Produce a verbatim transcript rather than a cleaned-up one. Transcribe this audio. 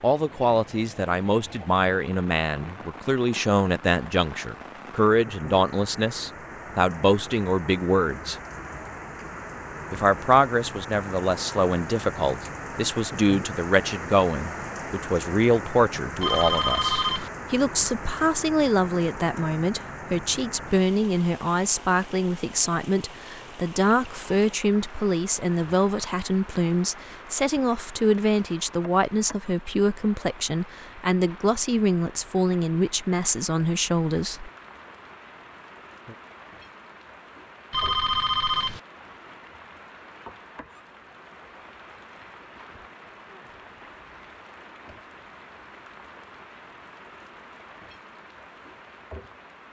All the qualities that I most admire in a man were clearly shown at that juncture: courage and dauntlessness, without boasting or big words. If our progress was nevertheless slow and difficult, this was due to the wretched going, which was real torture to all of us. He looked surpassingly lovely at that moment, her cheeks burning and her eyes sparkling with excitement, the dark fur-trimmed pelisse and the velvet hat and plumes setting off to advantage the whiteness of her pure complexion and the glossy ringlets falling in rich masses on her shoulders.